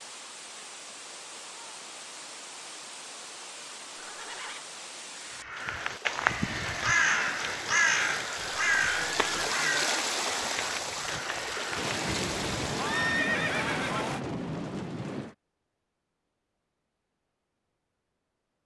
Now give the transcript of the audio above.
(no speech)